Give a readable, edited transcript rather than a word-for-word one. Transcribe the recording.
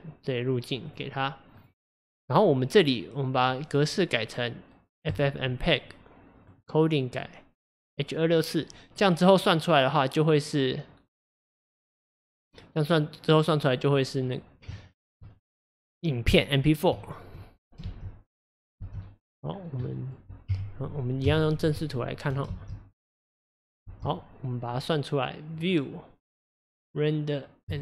这些路径给它。然后我们这里我们把格式改成 FFmpeg coding 改 H264， 这样之后算出来的话就会是，这样之后算出来就会是那个影片 MP4。好，我们一样用正视图来看哈。好，我们把它算出来 ，View render。